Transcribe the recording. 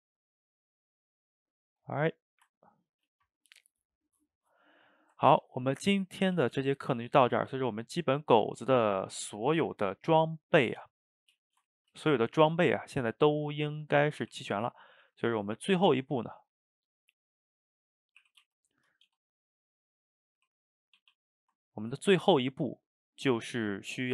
Alright， 好，我们今天的这节课呢就到这儿。所以说我们基本狗子的所有的装备啊，现在都应该是齐全了。所以说我们最后一步呢，我们的最后一步就是需要